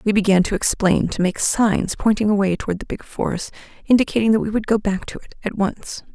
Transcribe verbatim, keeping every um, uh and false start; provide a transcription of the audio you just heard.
We began to explain, to make signs pointing away toward the big forest, indicating that we would go back to it at once.